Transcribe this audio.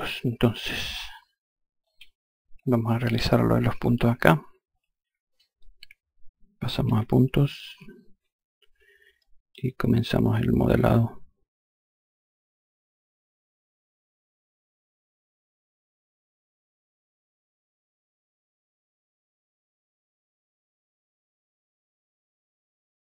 Entonces vamos a realizar lo de los puntos acá. Pasamos a puntos y comenzamos el modelado.